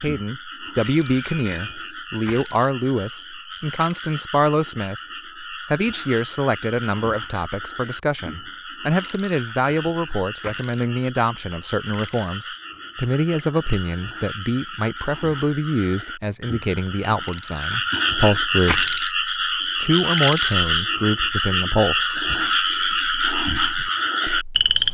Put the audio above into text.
Hayden, W.B. Kinnear, Leo R. Lewis, and Constance Barlow Smith have each year selected a number of topics for discussion and have submitted valuable reports recommending the adoption of certain reforms. The committee is of opinion that B might preferably be used as indicating the outward sign. Pulse group. 2 or more tones grouped within the pulse.